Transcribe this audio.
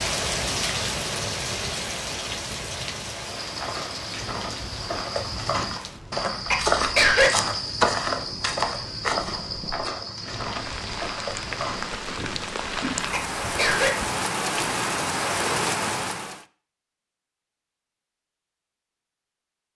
(no speech)